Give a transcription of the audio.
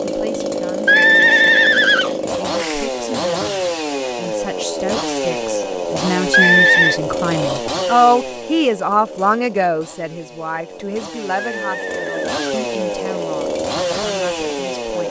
place guns into their sticks and such stout sticks as mountaineers use in climbing. "Oh, he is off long ago," said his wife, "to his beloved hospital in Townlock, on Market Place Point,